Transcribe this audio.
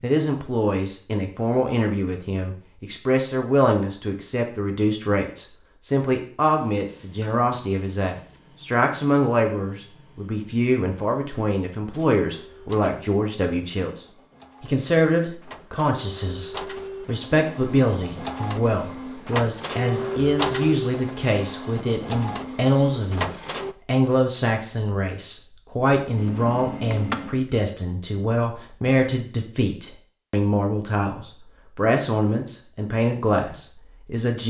that his employees, in a formal interview with him, expressed their willingness to accept the reduced rates, simply augments the generosity of his act. Strikes among laborers would be few and far between if employers were like George W. Childs. A conservative conscience's respectability of wealth was, as is usually the case with it in annals of the Anglo-Saxon race, quite in the wrong and predestined to well-merited defeat. Marble tiles, brass ornaments, and painted glass is a